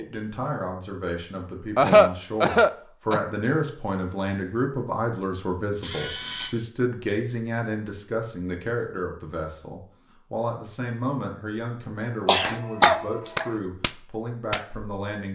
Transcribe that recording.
entire observation of the people on shore, for at the nearest point of land a group of idlers were visible, who stood gazing at and discussing the character of the vessel, while at the same moment her young commander was seen with his boat's crew pulling back from the landing